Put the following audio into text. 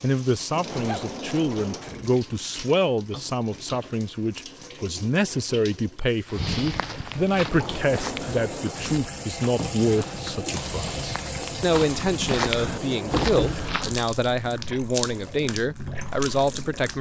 And if the sufferings of children go to swell the sum of sufferings which was necessary to pay for truth, then I protest that the truth is not worth such a price. No intention of being killed, but now that I had due warning of danger, I resolved to protect